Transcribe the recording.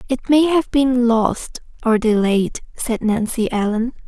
"It may have been lost or delayed," said Nancy Ellen.